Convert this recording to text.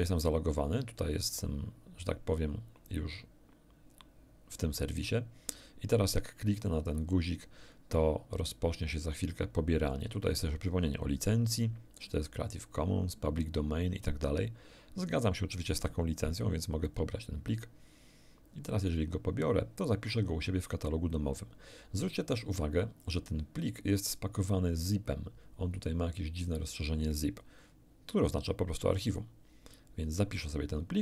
Jestem zalogowany, tutaj jestem, że tak powiem, już w tym serwisie i teraz jak kliknę na ten guzik, to rozpocznie się za chwilkę pobieranie. Tutaj jest też przypomnienie o licencji, czy to jest Creative Commons, Public Domain i tak dalej. Zgadzam się oczywiście z taką licencją, więc mogę pobrać ten plik. I teraz jeżeli go pobiorę, to zapiszę go u siebie w katalogu domowym. Zwróćcie też uwagę, że ten plik jest spakowany zipem. On tutaj ma jakieś dziwne rozszerzenie zip, które oznacza po prostu archiwum. Więc zapiszę sobie ten plik.